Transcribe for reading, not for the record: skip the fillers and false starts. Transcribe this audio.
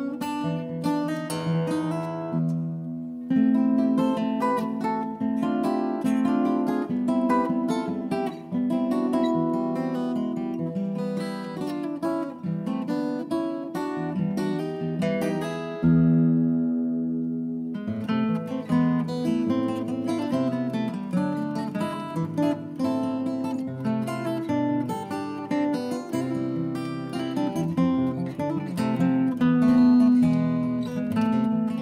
(no speech)